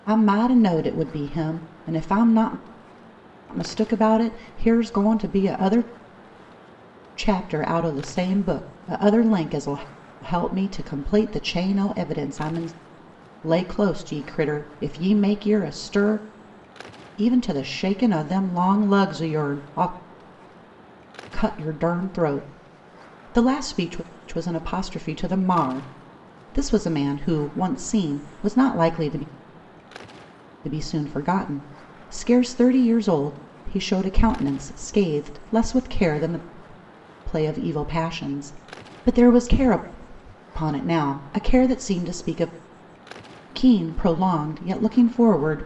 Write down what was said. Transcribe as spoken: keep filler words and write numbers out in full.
I might 'a knowed it would be him, and if I'm not mistook about it, here's going to be a other chapter out of the same book, a other link as'll help me to complete the chain o' evidence I'm in. Lay close, ye critter, if ye make yer a stir, even to the shaking o' them long lugs o' yourn, I'll cut your dern throat." The last speech, which was an apostrophe to the mar. This was a man who, once seen, was not likely to be, to be soon forgotten. Scarce thirty years old, he showed a countenance scathed less with care than the play of evil passions. But there was care upon it now, a care that seemed to speak of keen, prolonged, yet looking forward